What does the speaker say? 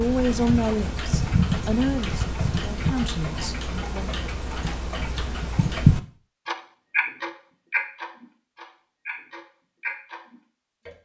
always on their lips, an earnestness in their countenance.